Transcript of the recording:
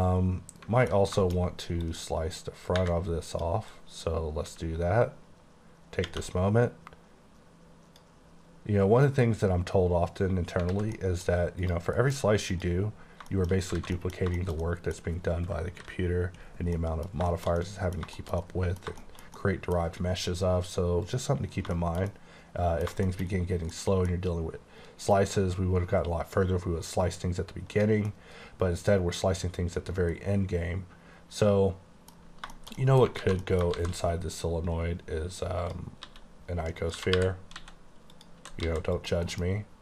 Might also want to slice the front of this off, so let's do that. Take this moment. You know, one of the things that I'm told often internally is that, you know, for every slice you do, you are basically duplicating the work that's being done by the computer and the amount of modifiers it's having to keep up with and create derived meshes of. So just something to keep in mind. If things begin getting slow and you're dealing with slices, we would have gotten a lot further if we would slice things at the beginning, but instead we're slicing things at the very end game. So, you know what could go inside the solenoid is an icosphere. You know, don't judge me.